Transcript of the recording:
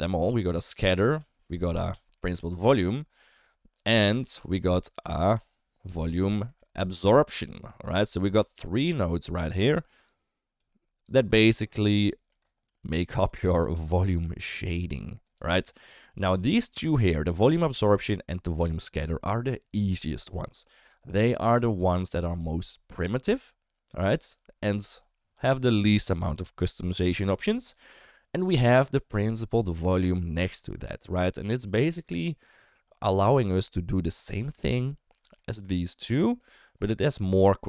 them all. We got a scatter, we got a principal volume, and we got a volume absorption, right? So we got 3 nodes right here that basically make up your volume shading, right? Now these 2 here, the volume absorption and the volume scatter, are the easiest ones. They are the ones that are most primitive, right? And have the least amount of customization options. And we have the principled volume next to that, right? And it's basically allowing us to do the same thing as these 2, but it has more